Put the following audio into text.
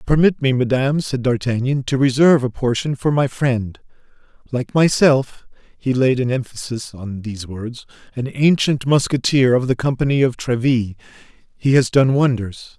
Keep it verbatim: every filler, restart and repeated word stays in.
"Permit me, madame," said D'Artagnan, "to reserve a portion for my friend. Like myself," he laid an emphasis on these words, "an ancient musketeer of the company of Tréville, he has done wonders.